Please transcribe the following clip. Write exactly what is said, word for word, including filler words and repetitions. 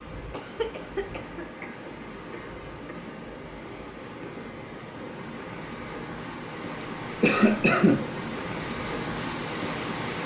(no speech)